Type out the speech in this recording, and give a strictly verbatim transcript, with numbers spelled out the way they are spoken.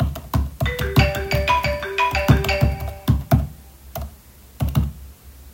(no speech)